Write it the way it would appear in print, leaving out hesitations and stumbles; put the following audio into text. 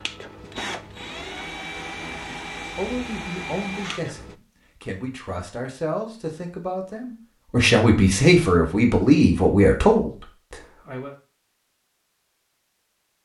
Only guessing. Can we trust ourselves to think about them? Or shall we be safer if we believe what we are told? I will.